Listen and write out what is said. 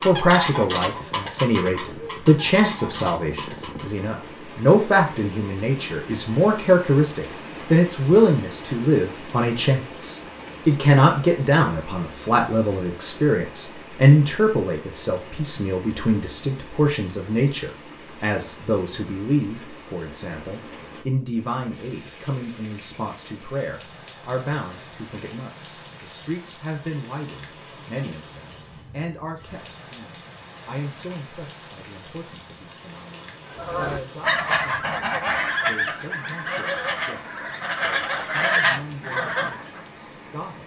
For practical life, at any rate, the chance of salvation is enough. No fact in human nature is more characteristic than its willingness to live on a chance. It cannot get down upon the flat level of experience and interpolate itself piecemeal between distinct portions of nature, as those who believe, for example, in divine aid coming in response to prayer, are bound to think it must. The streets have been widened, many of them, and are kept clean. I am so impressed by the importance of these phenomena that I adopt the they so naturally suggest. God